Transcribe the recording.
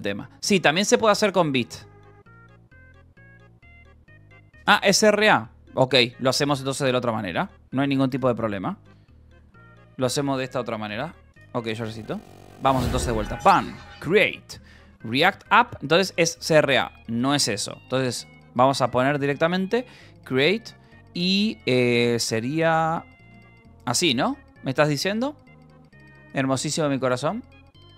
tema. Sí, también se puede hacer con bit. Ah, SRA. Ok, lo hacemos entonces de la otra manera. No hay ningún tipo de problema. Lo hacemos de esta otra manera. Ok, yo necesito. Vamos entonces de vuelta. Pan, create, React App. Entonces es CRA, no es eso. Entonces vamos a poner directamente create y sería así, ¿no? ¿Me estás diciendo? Hermosísimo de mi corazón.